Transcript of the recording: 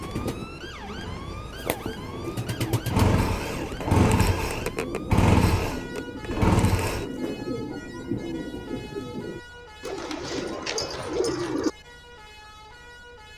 (no speech)